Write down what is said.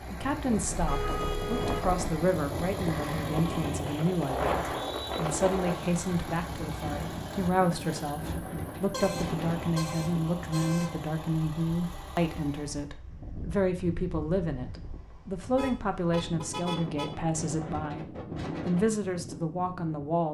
The captain stopped, looked across the river, frightened by the influence of the moonlight, and suddenly hastened back to the fire. She roused herself, looked up at the darkening heaven, looked round at the darkening moon. Light enters it. Very few people live in it. The floating population of Skeldergate passes it by, and visitors to the Walk on the Wall